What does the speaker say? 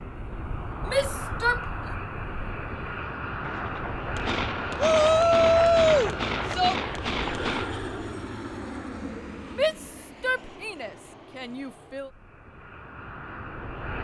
Mr. Penis, can you fill...